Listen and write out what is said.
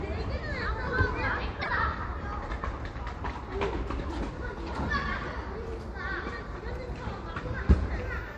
(no speech)